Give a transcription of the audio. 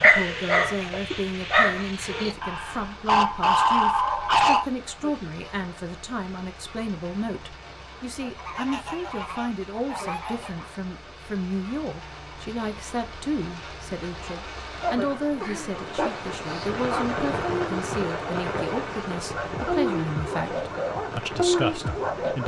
The poor girl's air of being a plain, insignificant frump long past youth struck an extraordinary and, for the time, unexplainable note. "You see, I'm afraid you'll find it all so different from New York." "She likes that too," said Uhtred, and although he said it sheepishly, there was imperfectly concealed beneath the awkwardness a pleasure in the fact. Much disgust.